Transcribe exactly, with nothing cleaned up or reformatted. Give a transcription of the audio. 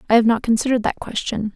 I have not considered that question.